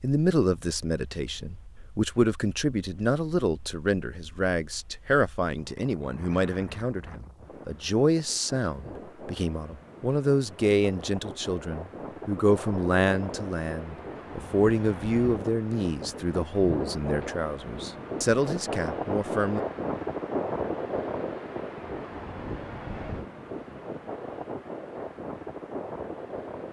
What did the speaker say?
In the middle of this meditation, which would have contributed not a little to render his rags terrifying to anyone who might have encountered him, a joyous sound became audible. One of those gay and gentle children who go from land to land, affording a view of their knees through the holes in their trousers, settled his cap more firmly.